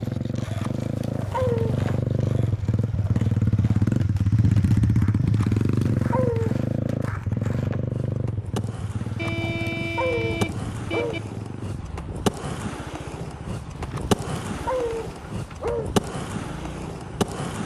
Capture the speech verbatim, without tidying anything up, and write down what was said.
(no speech)